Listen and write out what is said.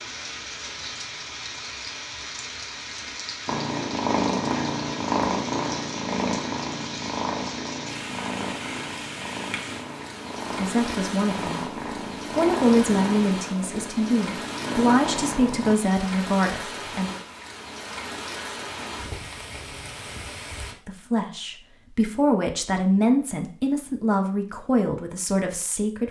Cosette was one of them. One of woman's magnanimities is to be obliged to speak to Cosette in her garden, and the flesh, before which that immense and innocent love recoiled with a sort of sacred